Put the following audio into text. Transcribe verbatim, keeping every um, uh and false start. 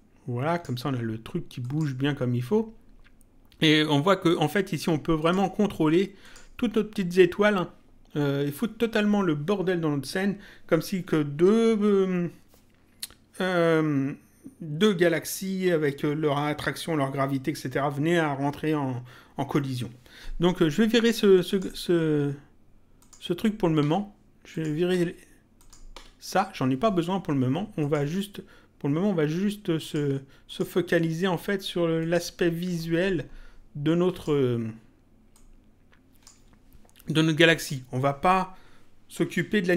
Voilà, comme ça on a le truc qui bouge bien comme il faut. Et on voit que en fait ici on peut vraiment contrôler toutes nos petites étoiles, hein, euh, et foutre totalement le bordel dans notre scène, comme si que deux, euh, euh, deux galaxies avec leur attraction, leur gravité, et cetera venaient à rentrer en, en collision. Donc euh, je vais virer ce, ce, ce, ce truc pour le moment. Je vais virer ça, j'en ai pas besoin pour le moment. On va juste, pour le moment, on va juste se, se focaliser en fait sur l'aspect visuel de notre, de notre galaxie. On va pas s'occuper de la